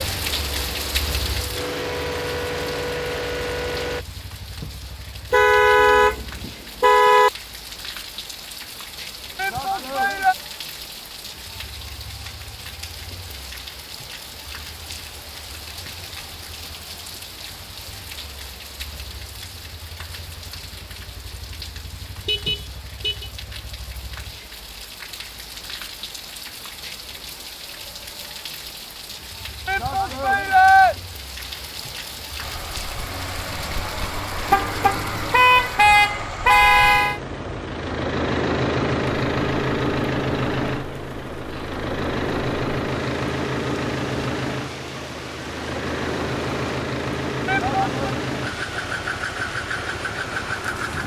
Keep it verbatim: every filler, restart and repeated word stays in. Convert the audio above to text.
(no speech)